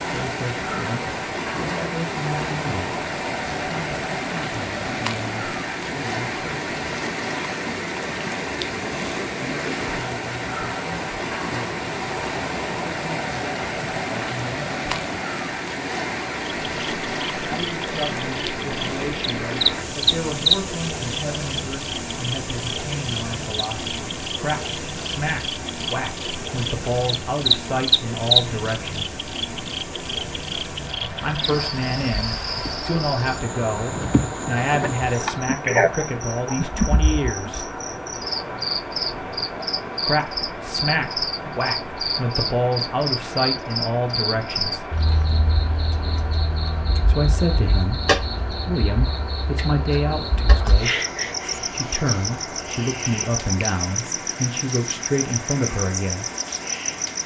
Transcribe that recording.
That there were more things in heaven and earth than had been contained in my philosophy. Crack, smack, whack went the balls out of sight in all directions. I'm first man in. Soon I'll have to go, and I haven't had a smack at a cricket ball these 20 years. Crack, smack, whack went the balls out of sight in all directions. So I said to him, "William, it's my day out Tuesday." She turned, she looked me up and down, and she looked straight in front of her again.